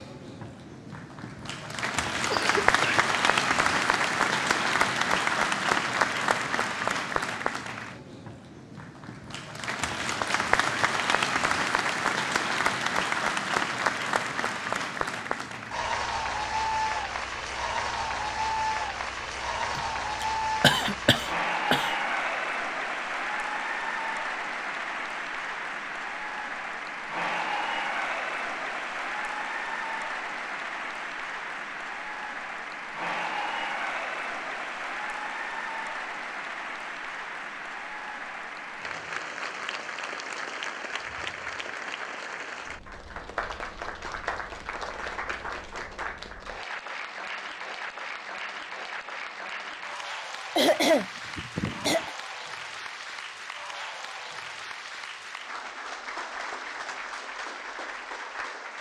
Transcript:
(no speech)